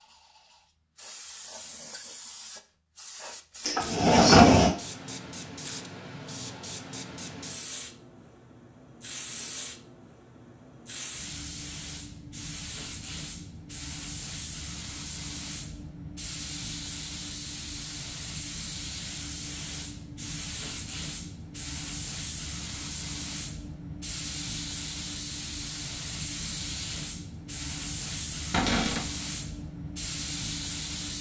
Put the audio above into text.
(no speech)